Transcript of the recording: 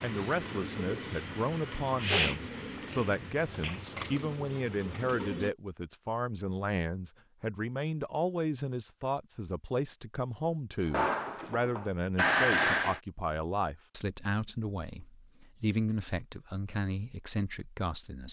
And the restlessness had grown upon him, so that Gesens, even when he had inherited it with its farms and lands, had remained always in his thoughts as a place to come home to, rather than an estate to occupy a life. Slipped out and away, leaving an effect of uncanny, eccentric ghastliness